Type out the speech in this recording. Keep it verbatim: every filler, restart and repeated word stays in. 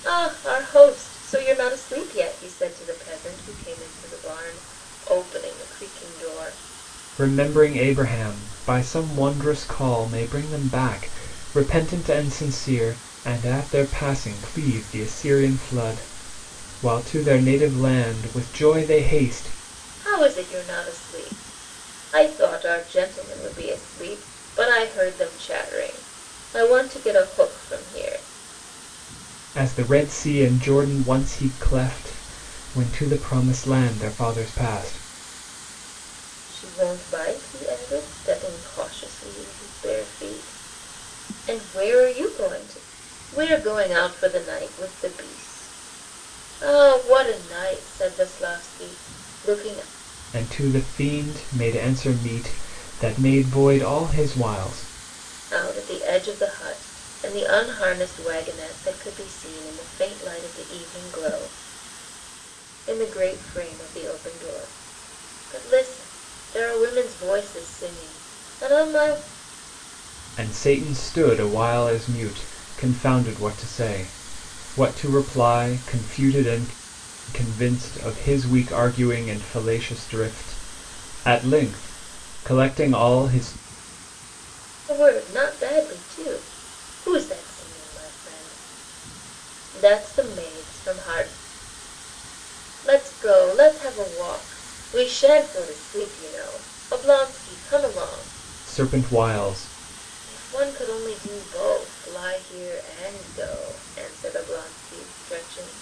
"Ah, our host, so you're not asleep yet," he said to the peasant who came into the barn, opening the creaking door. Remembering Abraham, by some wondrous call, may bring them back, repentant and sincere, and at their passing cleave the Assyrian flood, while to their native land with joy they haste. "How is it you're not asleep? I thought our gentlemen would be asleep, but I heard them chattering. I want to get a hook from here." As the Red Sea and Jordan once he cleft, when to the promised land their fathers passed. "She won't bite," he added, stepping cautiously with his bare feet. "And where are you going to?" "We're going out for the night with the beasts." "Oh, what a night," said Veslavsky, looking up. And to the fiend made answer meet, that made void all his wiles. Out at the edge of the hut, and the unharnessed wagonette that could be seen in the faint light of the evening glow, in the great frame of the open door. "But listen, there are women's voices singing, and on my—" And Satan stood a while as mute, confounded what to say, what to reply, confuted and convinced of his weak arguing and fallacious drift. At length, collecting all his "A word, not badly, too. Who is that singing, my friend?" "That's the maids from Hart. Let's go, let's have a walk. We shan't go to sleep, you know. Oblonsky, come along." Serpent wiles. "If one could only do both, lie here and go," answered Oblonsky, stretching.